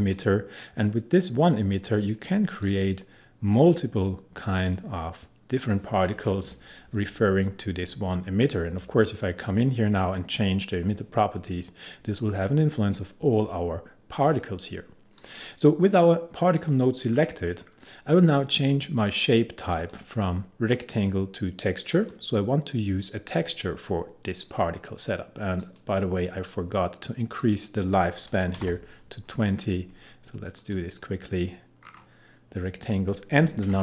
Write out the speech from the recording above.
emitter. And with this one emitter, you can create multiple kind of different particles referring to this one emitter. And of course, if I come in here now and change the emitter properties, this will have an influence of all our particles here. So with our particle node selected, I will now change my shape type from rectangle to texture. So I want to use a texture for this particle setup. And by the way, I forgot to increase the lifespan here to 20. So let's do this quickly. The rectangles and the